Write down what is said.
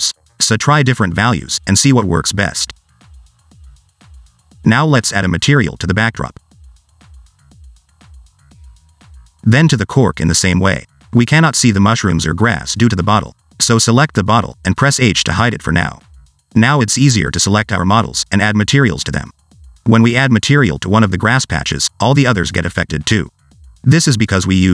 So try different values and see what works best. Now let's add a material to the backdrop. Then to the cork in the same way. We cannot see the mushrooms or grass due to the bottle, so select the bottle and press H to hide it for now. Now it's easier to select our models and add materials to them. When we add material to one of the grass patches, all the others get affected too. This is because we use